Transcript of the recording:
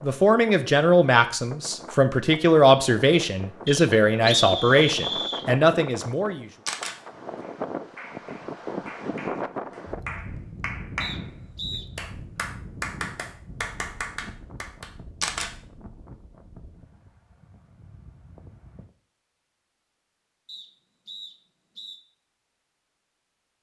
The forming of general maxims from particular observation is a very nice operation, and nothing is more usual.